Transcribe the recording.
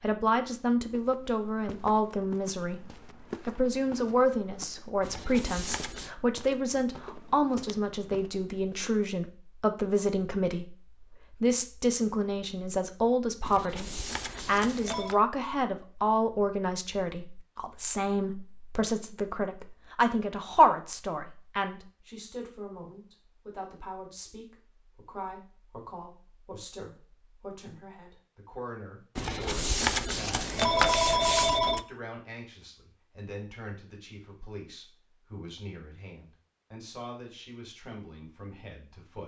It obliges them to be looked over in all their misery. It presumes a worthiness, or its pretence, which they resent almost as much as they do the intrusion of the visiting committee. This disinclination is as old as poverty, and is the rock ahead of all organized charity. "All the same," persisted the critic, "I think it a horrid story, and—" She stood for a moment without the power to speak, or cry, or call, or stir, or turn her head. The coroner, looked around anxiously, and then turned to the chief of police, who was near at hand, and saw that she was trembling from head to foot.